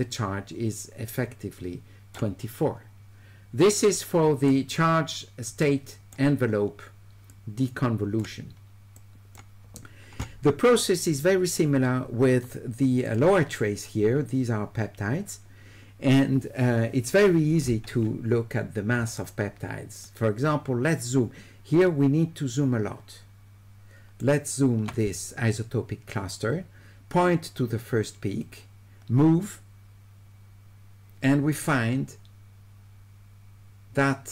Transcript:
the charge is effectively 24. This is for the charge state envelope deconvolution. The process is very similar with the lower trace here. These are peptides, and it's very easy to look at the mass of peptides. For example, let's zoom. Here we need to zoom a lot. Let's zoom this isotopic cluster, point to the first peak, move, and we find that